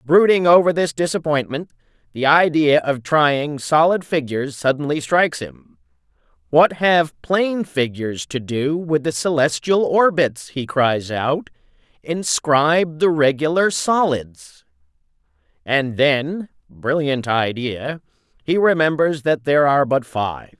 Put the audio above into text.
Brooding over this disappointment, the idea of trying solid figures suddenly strikes him. "What have plane figures to do with the celestial orbits?" he cries out. "Inscribe the regular solids." And then, brilliant idea, he remembers that there are but 5.